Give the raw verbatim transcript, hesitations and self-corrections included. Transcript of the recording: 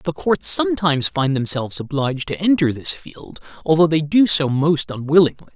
The courts sometimes find themselves obliged to enter this field, although they do so most unwillingly.